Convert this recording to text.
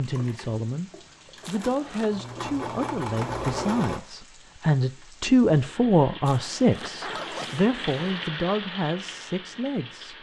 continued Solomon. The dog has 2 other legs besides, and 2 and 4 are 6. Therefore, the dog has 6 legs.